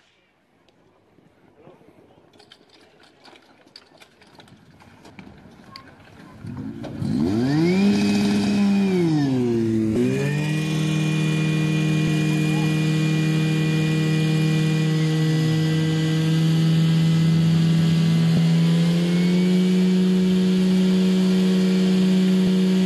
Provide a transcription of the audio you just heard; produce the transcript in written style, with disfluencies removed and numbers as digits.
(no speech)